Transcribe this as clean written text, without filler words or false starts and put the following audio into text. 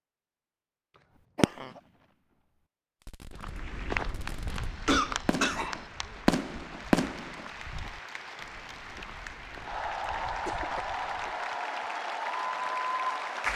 (no speech)